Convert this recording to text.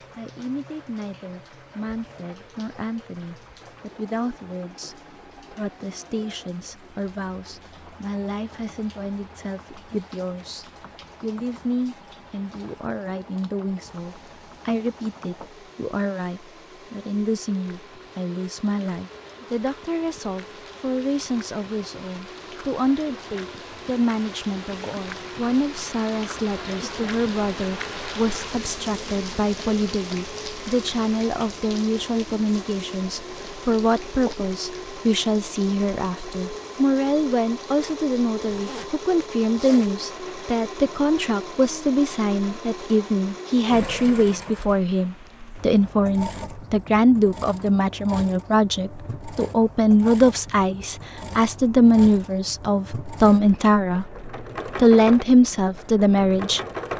I imitate neither Manfred nor Antony, but without words, protestations, or vows, my life has entwined itself with yours. You leave me, and you are right in doing so. I repeat it, you are right, but in losing you, I lose my life. The doctor resolved, for reasons of his own, to undertake the management of all. One of Sarah's letters to her brother was abstracted by Polydori, the channel of their mutual communications, for what purpose we shall see hereafter. Morrel went also to the notary, who confirmed the news that the contract was to be signed that evening. He had 3 ways before him: to inform the Grand Duke of the matrimonial project, to open Rodolph's eyes as to the maneuvers of Tom and Tara, to lend himself to the marriage,